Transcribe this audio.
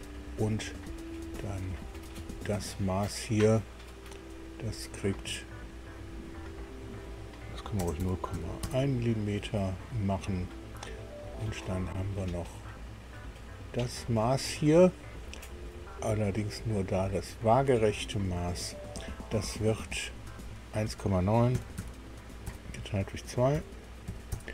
und dann das Maß hier, das kriegt, das können wir ruhig 0,1 mm machen. Und dann haben wir noch das Maß hier, allerdings nur da das waagerechte Maß. Das wird 1,9 geteilt durch 2.